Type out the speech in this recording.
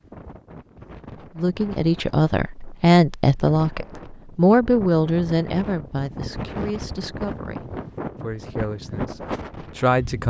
looking at each other and at the locket, more bewildered than ever by this curious discovery. For his carelessness, tried to